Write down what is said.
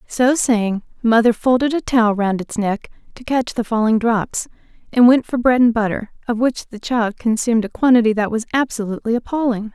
So saying, Mother folded a towel round its neck to catch the falling drops, and went for bread and butter, of which the child consumed a quantity that was absolutely appalling.